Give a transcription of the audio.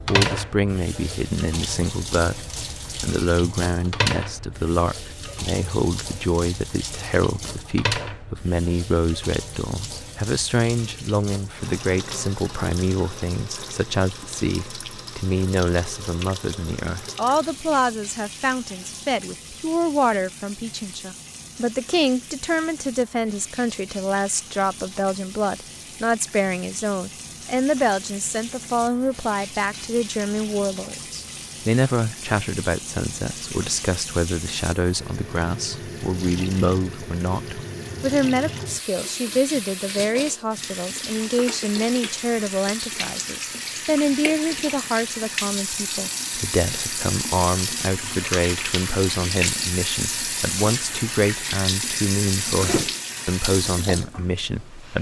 All the spring may be hidden in the single bud, and the low ground nest of the lark may hold the joy that is to herald the future of many rose-red dawns. Have a strange longing for the great simple primeval things, such as the sea, to me no less of a mother than the earth. All the plazas have fountains fed with pure water from Pichincha. But the king, determined to defend his country to the last drop of Belgian blood, not sparing his own, and the Belgians sent the following reply back to the German warlords. They never chattered about sunsets or discussed whether the shadows on the grass were really mauve or not. With her medical skill, she visited the various hospitals and engaged in many charitable enterprises that endeared her to the hearts of the common people. The dead had come armed out of the grave to impose on him a mission at once too great and too mean for him.